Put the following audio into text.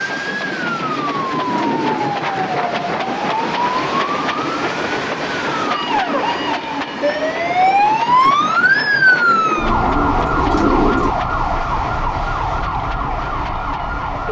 (no speech)